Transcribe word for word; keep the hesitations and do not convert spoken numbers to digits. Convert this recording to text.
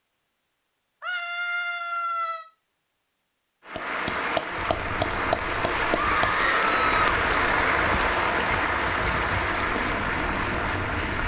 (no speech)